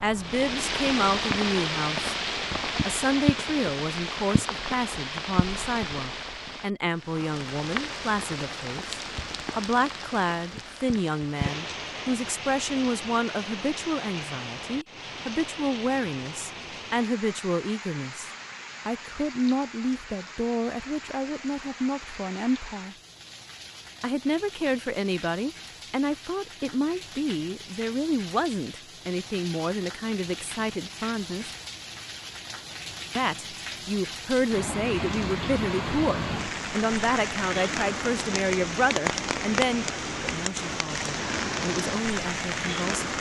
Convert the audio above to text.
As Bibbs came out of the New House, a Sunday trio was in course of passage upon the sidewalk. An ample young woman, placid of face, a black-clad, thin young man, whose expression was one of habitual anxiety, habitual wariness, and habitual eagerness. I could not leave that door at which I would not have knocked for an empire. I had never cared for anybody, and I thought it might be there really wasn't anything more than a kind of excited fondness. That you heard her say that we were bitterly poor, and on that account I tried first to marry your brother, and then... Now she faltered, and it was only after a convulsive